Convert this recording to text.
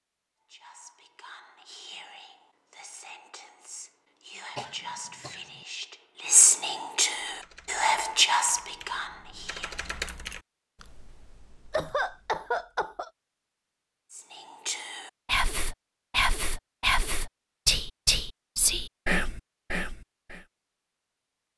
just begun hearing the sentence you have just finished listening to. You have just begun hearing. Listening to F T T C M.